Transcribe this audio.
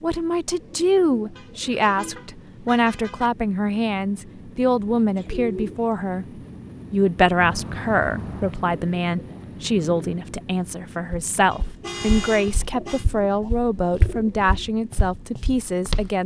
"What am I to do?" she asked, when after clapping her hands, the old woman appeared before her. "You had better ask her," replied the man. "She is old enough to answer for herself." And Grace kept the frail rowboat from dashing itself to pieces against